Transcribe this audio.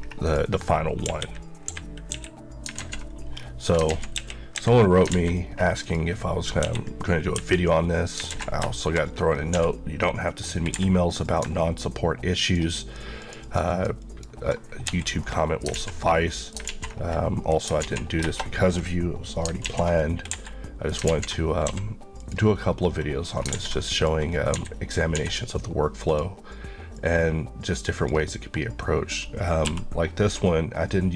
the final one. So someone wrote me asking if I was going to do a video on this. I also got to throw in a note. You don't have to send me emails about non-support issues. A YouTube comment will suffice. Also, I didn't do this because of you. It was already planned. I just wanted to do a couple of videos on this, just showing examinations of the workflow and just different ways it could be approached. Like this one, I didn't